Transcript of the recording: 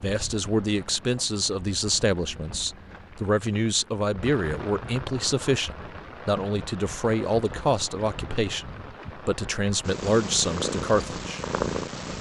Vast as were the expenses of these establishments, the revenues of Iberia were amply sufficient not only to defray all the cost of occupation, but to transmit large sums to Carthage.